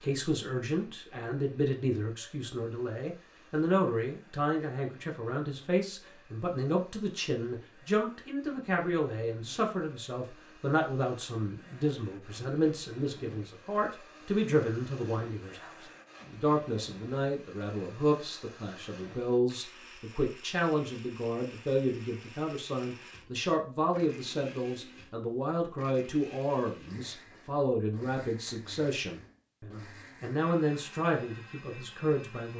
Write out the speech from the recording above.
case was urgent, and admitted neither excuse nor delay; and the notary, tying a handkerchief around his face, and buttoning up to the chin, jumped into the cabriolet, and suffered himself, though not without some dismal presentiments and misgivings of heart, to be driven to the wine dealer's house. The darkness of the night, the rattle of hoofs, the clash of the bells, the quick challenge of the guard, the failure to give the countersign, the sharp volley of the sentinels, and the wild cry, "To arms!" followed in rapid succession, and now and then striving to keep up his courage by